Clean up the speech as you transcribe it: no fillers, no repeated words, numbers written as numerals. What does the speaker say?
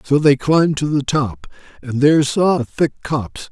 So they climbed to the top, and there saw a thick copse,